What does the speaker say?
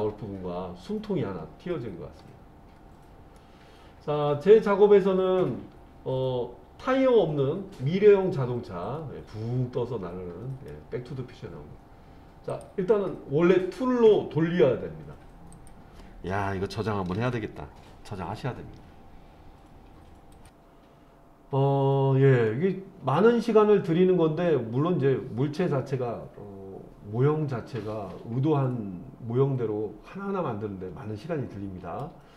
나올 부분과 숨통이 하나 튀어진 것 같습니다. 자, 제 작업에서는 타이어 없는 미래형 자동차 붕 떠서 날아가는 백투더퓨처에 나옵니다. 자, 일단은 원래 툴로 돌려야 됩니다. 야, 이거 저장 한번 해야 되겠다. 저장하셔야 됩니다. 이게 많은 시간을 들이는 건데, 물론 이제 물체 자체가 모형 자체가 의도한 모형대로 하나하나 만드는데 많은 시간이 들립니다.